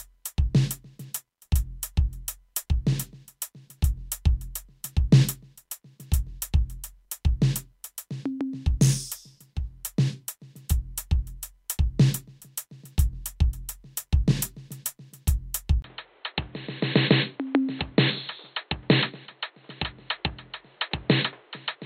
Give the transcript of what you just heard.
(no speech)